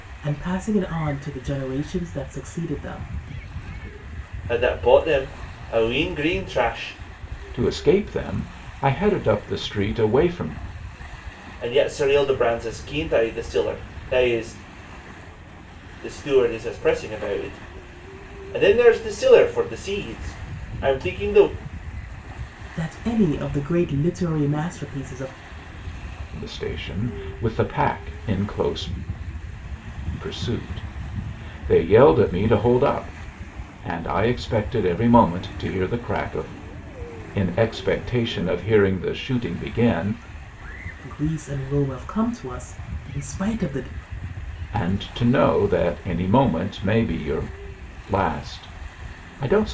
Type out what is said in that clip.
and passing it on to the generations that succeeded them. And that bought them a lean green trash. To escape them, I headed up the street away from them. And yet Sir Hildebrands is keen that the steward is as pressing about it. And then there's the Siller for the seeds. I'm thinking though that any of the great literary masterpieces of the station with the pack in close pursuit. They yelled at me to hold up, and I expected every moment to hear the crack of, in expectation of hearing the shooting begin. Greece and Rome have come to us in spite of the... And to know that any moment may be your last. I don't